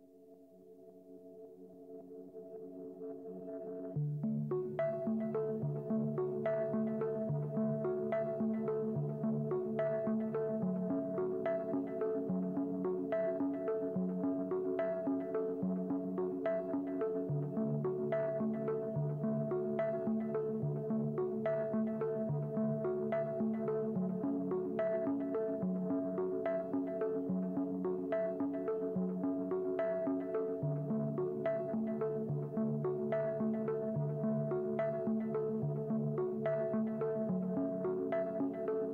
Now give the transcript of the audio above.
(no speech)